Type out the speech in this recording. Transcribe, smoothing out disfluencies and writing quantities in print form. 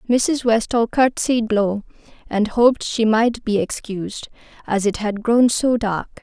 Mrs. Westall curtsied low and hoped she might be excused, as it had grown so dark.